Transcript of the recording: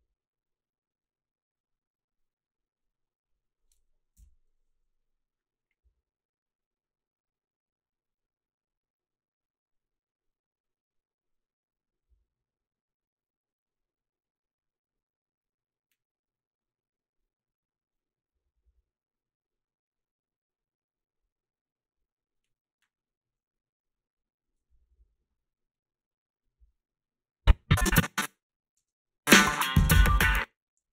(no speech)